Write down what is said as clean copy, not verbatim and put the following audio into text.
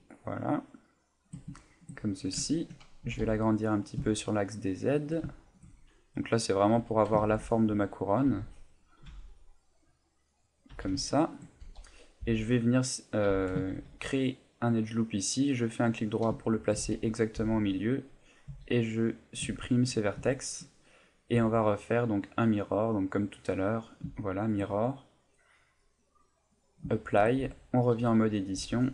Voilà, comme ceci. Je vais l'agrandir un petit peu sur l'axe des Z. Donc là, c'est vraiment pour avoir la forme de ma couronne. Comme ça. Et je vais venir créer un edge loop ici. Je fais un clic droit pour le placer exactement au milieu. Et je supprime ces vertex. Et on va refaire donc un mirror, donc comme tout à l'heure. Voilà, mirror. Apply. On revient en mode édition.